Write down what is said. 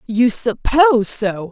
You suppose so?